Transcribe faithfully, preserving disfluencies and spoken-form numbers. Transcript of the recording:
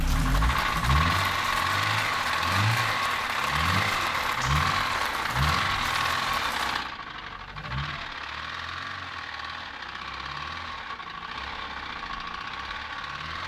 (no speech)